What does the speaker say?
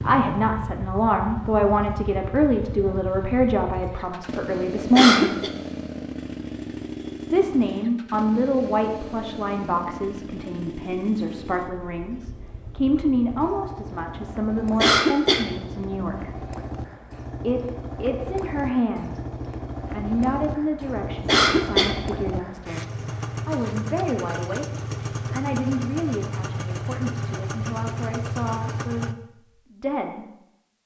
I had not set an alarm, though I wanted to get up early to do a little repair job I had promised for early this morning. This name, on little white plush-lined boxes containing pins or sparkling rings, came to mean almost as much as some of the more expensive names in New York. It's in her hand, and he nodded in the direction of the silent figure downstairs. I wasn't very wide awake, and I didn't really attach any importance to it until after I saw her dead.